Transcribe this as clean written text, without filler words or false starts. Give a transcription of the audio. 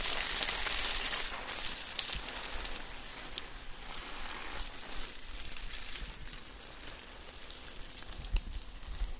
(no speech)